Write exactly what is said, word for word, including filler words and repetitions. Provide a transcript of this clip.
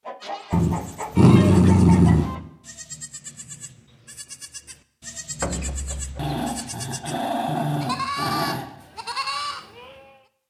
(no speech)